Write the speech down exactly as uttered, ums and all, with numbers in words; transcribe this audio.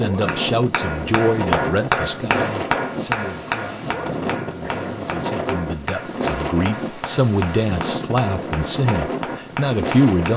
Send up shouts of joy that rent the sky. Some would cry with lowered heads as if in the depths of grief. Some would dance, laugh, and sing. Not a few were dumb.